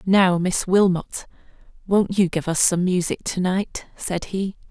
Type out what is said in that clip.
"Now, Miss Wilmot, won't you give us some music tonight?" said he.